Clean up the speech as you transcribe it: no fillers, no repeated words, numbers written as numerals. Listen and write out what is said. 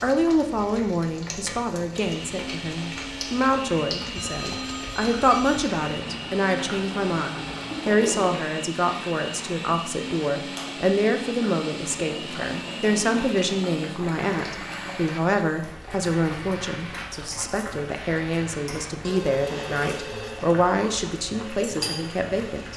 Early on the following morning, his father again sent for him. "Mountjoy," he said, "I have thought much about it, and I have changed my mind." Harry saw her as he got forwards to an opposite door, and there for the moment escaped with her. "There is some provision made for my aunt, who, however, has her own fortune," so suspecting that Harry Annesley was to be there that night, or why should the two places have been kept vacant?